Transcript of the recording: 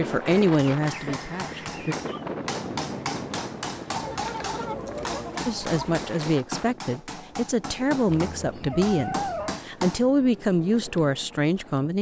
For anyone, it has to be patched. As much as we expected, it's a terrible mix-up to be in. Until we become used to our strange combination.